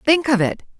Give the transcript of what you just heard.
Think of it.